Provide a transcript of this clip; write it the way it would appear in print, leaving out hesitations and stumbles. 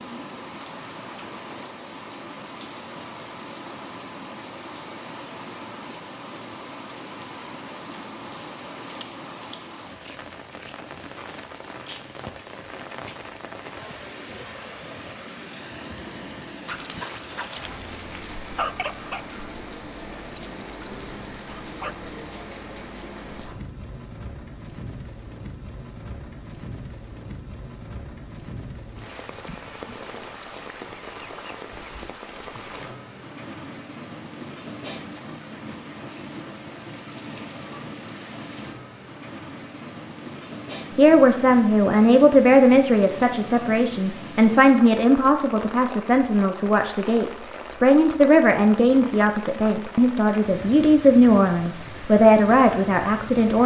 Here were some who, unable to bear the misery of such a separation, and finding it impossible to pass the sentinels who watched the gates, sprang into the river and gained the opposite bank. His daughter the beauties of New Orleans, where they had arrived without accident or